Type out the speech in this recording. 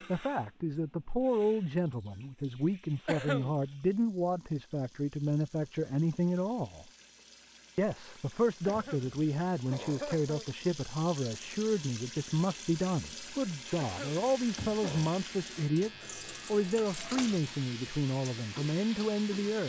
The fact is that the poor old gentleman, with his weak and fluttering heart, didn't want his factory to manufacture anything at all. Yes, the first doctor that we had when she was carried off the ship at Havre assured me that this must be done. Good God, are all these fellows monstrous idiots? Or is there a freemasonry between all of them, from end to end of the earth?